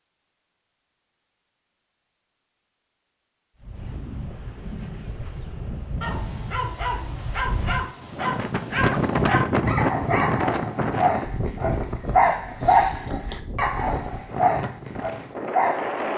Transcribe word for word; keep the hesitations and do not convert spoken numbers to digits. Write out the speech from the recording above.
(no speech)